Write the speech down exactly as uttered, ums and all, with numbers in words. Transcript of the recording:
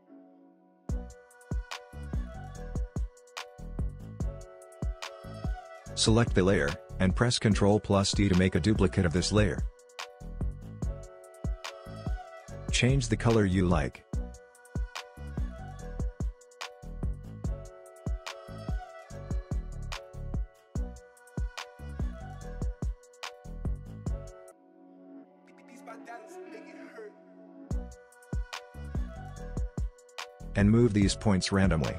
Select the layer, and press control plus D to make a duplicate of this layer. Change the color you like. And move these points randomly.